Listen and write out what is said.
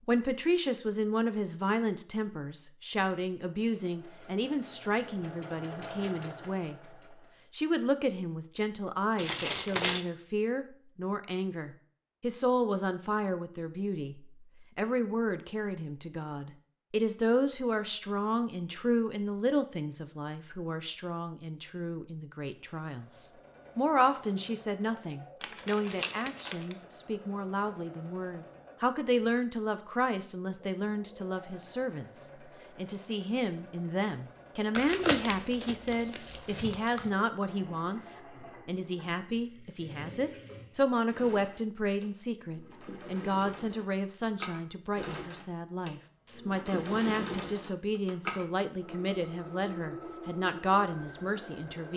When Patricius was in one of his violent tempers, shouting, abusing, and even striking everybody who came in his way, she would look at him with gentle eyes that showed neither fear nor anger. His soul was on fire with their beauty. Every word carried him to God. It is those who are strong and true in the little things of life who are strong and true in the great trials. More often she said nothing, knowing that actions speak more loudly than words. How could they learn to love Christ unless they learned to love his servants and to see him in them? Can a man be happy, he said, if he has not what he wants? And is he happy if he has it? So Monica wept and prayed in secret, and God sent a ray of sunshine to brighten her sad life. Might that one act of disobedience so lightly committed have led her, had not God in his mercy intervened.